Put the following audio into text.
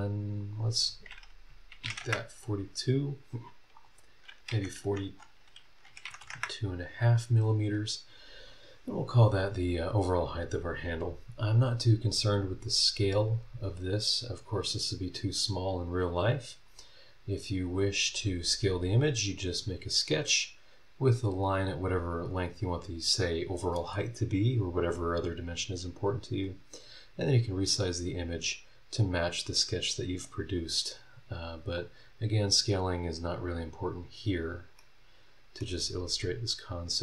And what's that, 42? Maybe 42.5 millimeters. And we'll call that the overall height of our handle. I'm not too concerned with the scale of this. Of course, this would be too small in real life. If you wish to scale the image, you just make a sketch with a line at whatever length you want the, say, overall height to be, or whatever other dimension is important to you. And then you can resize the image to match the sketch that you've produced. But again, scaling is not really important here to just illustrate this concept.